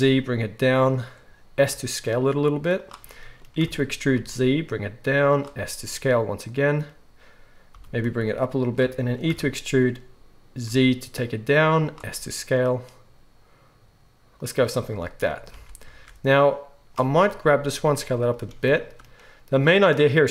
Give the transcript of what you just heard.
Z, bring it down, S to scale it a little bit, E to extrude Z, bring it down, S to scale once again, maybe bring it up a little bit, and then E to extrude Z to take it down, S to scale. Let's go something like that. Now, I might grab this one, scale it up a bit. The main idea here is